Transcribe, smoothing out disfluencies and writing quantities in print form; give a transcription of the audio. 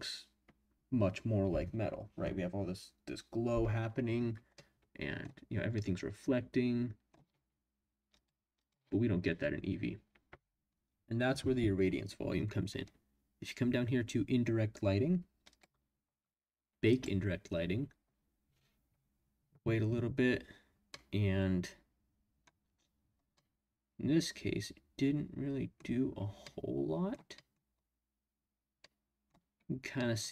looks much more like metal, right? We have all this glow happening, and you know, everything's reflecting, but we don't get that in Eevee. And that's where the irradiance volume comes in. If you come down here to indirect lighting, bake indirect lighting, wait a little bit, and in this case, it didn't really do a whole lot. You can kind of see